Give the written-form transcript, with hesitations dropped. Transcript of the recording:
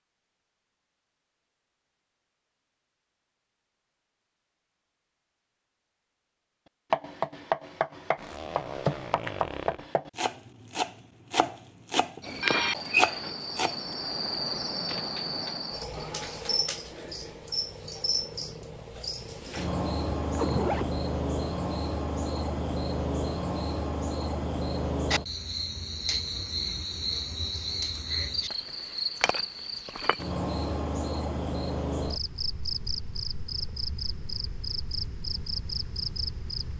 (no speech)